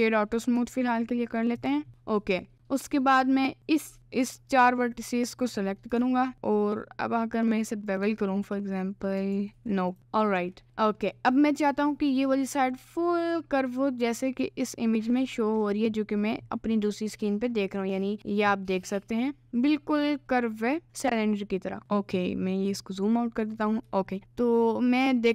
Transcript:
Shade auto smooth फिलहाल के लिए कर लेते हैं। ओके, उसके बाद मैं इस 4 वर्टिसेस को सेलेक्ट करूंगा और अब अगर मैं इसे बेवल करूँ for example, no, alright, okay. अब मैं चाहता हूँ कि ये वाली साइड फुल कर्व हो जैसे कि इस इमेज में शो हो रही है, जो कि मैं अपनी दूसरी स्क्रीन पे देख रहा हूँ, यानी ये आप देख सकते हैं बिल्कुल कर्व है सिलेंडर की तरह। ओके, मैं ये इसको जूम आउट कर देता हूँ। ओके, तो मैं